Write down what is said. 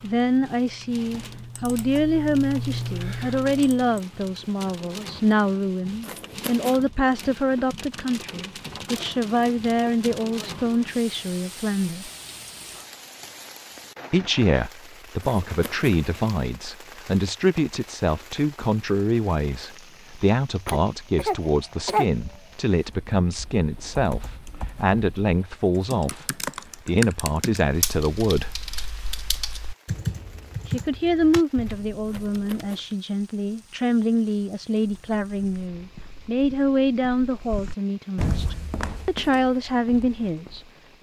Then I see how dearly Her Majesty had already loved those marvels, now ruined, and all the past of her adopted country, which survived there in the old stone tracery of Flanders. Each year, the bark of a tree divides and distributes itself two contrary ways. The outer part gives towards the skin, till it becomes skin itself, and at length falls off. The inner part is added to the wood. She could hear the movement of the old woman as she gently, tremblingly, as Lady Clavering knew, made her way down the hall to meet her master. The child as having been his,